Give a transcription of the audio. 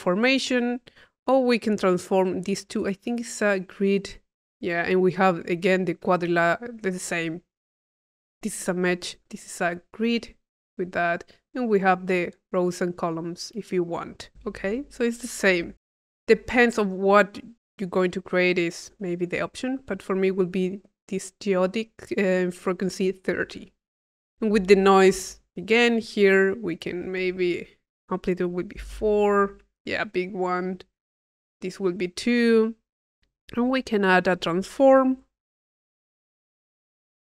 formation, or we can transform these two. I think it's a grid. Yeah, and we have again the quadrilateral, the same. This is a mesh, this is a grid with that, and we have the rows and columns if you want. Okay, so it's the same. Depends on what you're going to create is maybe the option, but for me it will be this geodic frequency 30. And with the noise, again, here we can maybe amplitude will be 4, yeah, big one. This will be 2, and we can add a transform.